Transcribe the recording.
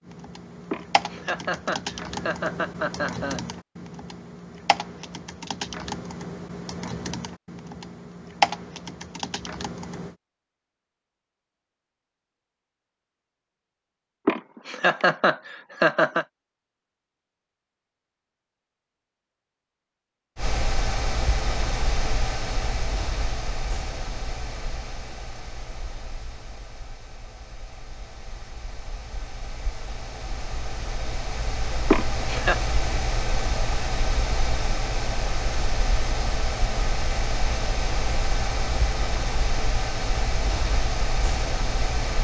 (no speech)